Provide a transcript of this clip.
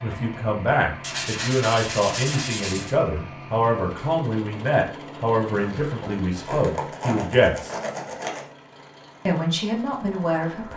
if you'd come back, if you and I saw anything in each other, however calmly we met, however indifferently we spoke, to object. When she had not been aware of her